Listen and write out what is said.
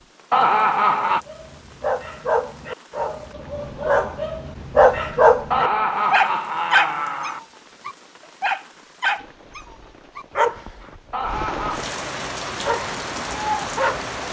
(no speech)